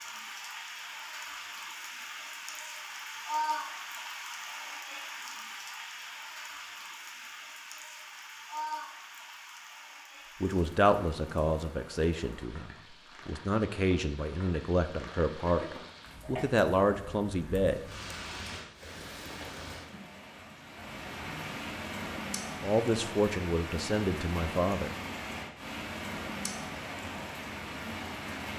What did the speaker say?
which was doubtless a cause of vexation to him, was not occasioned by any neglect on her part. Look at that large, clumsy bed. All this fortune would have descended to my father.